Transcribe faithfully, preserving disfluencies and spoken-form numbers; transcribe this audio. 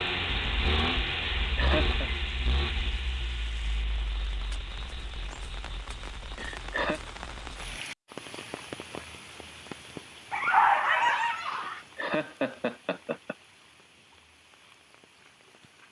(no speech)